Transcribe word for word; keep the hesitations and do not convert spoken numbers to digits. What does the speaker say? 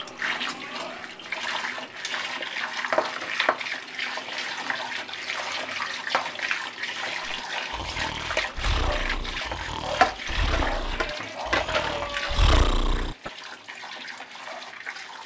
(no speech)